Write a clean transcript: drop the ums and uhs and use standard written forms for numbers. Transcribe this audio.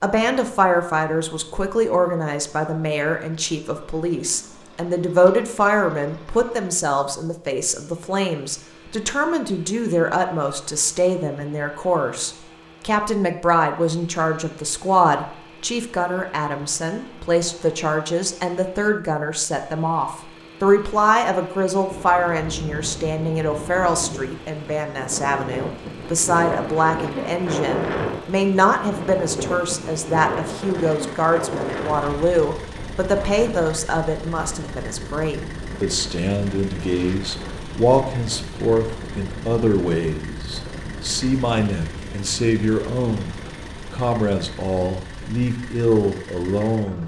A band of firefighters was quickly organized by the mayor and chief of police, and the devoted firemen put themselves in the face of the flames, determined to do their utmost to stay them in their course. Captain McBride was in charge of the squad. Chief Gunner Adamson placed the charges, and the third gunner set them off. The reply of a grizzled fire engineer standing at O'Farrell Street and Van Ness Avenue, beside a blackened engine, may not have been as terse as that of Hugo's guardsmen at Waterloo, but the pathos of it must have been as great. But stand and gaze, walk henceforth in other ways. See my neck and save your own. Comrades all, leave ill alone.